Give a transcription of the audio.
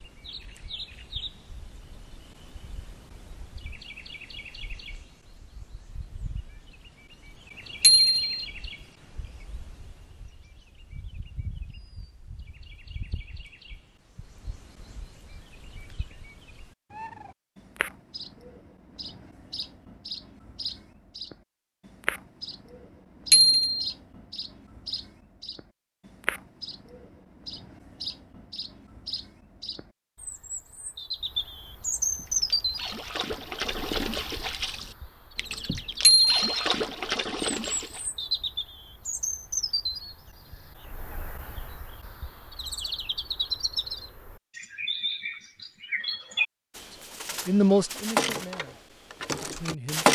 In the most innocent manner, between him